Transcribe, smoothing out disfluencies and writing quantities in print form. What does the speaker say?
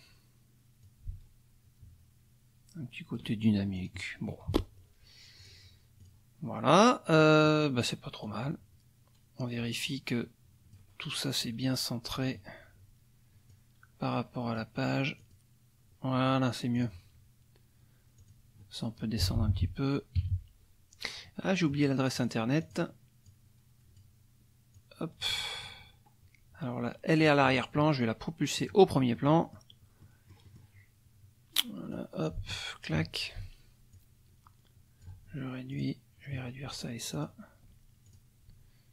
Un petit côté dynamique. Bon. Voilà. C'est pas trop mal. On vérifie que tout ça c'est bien centré par rapport à la page. Voilà, c'est mieux. Ça on peut descendre un petit peu. Ah, j'ai oublié l'adresse internet. Hop. Alors là, elle est à l'arrière-plan, je vais la propulser au premier plan. Voilà, hop, clac. Je vais réduire ça et ça.